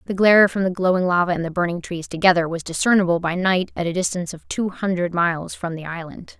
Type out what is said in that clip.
The glare from the glowing lava and the burning trees together was discernible by night at a distance of 200 miles from the island.